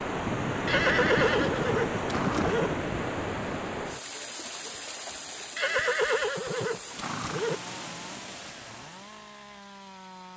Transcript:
(no speech)